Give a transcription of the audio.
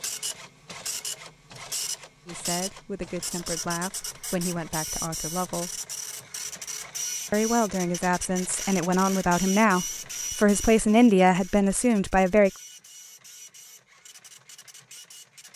he said, with a good-tempered laugh, when he went back to Arthur Lovell. Very well during his absence, and it went on without him now, for his place in India had been assumed by a very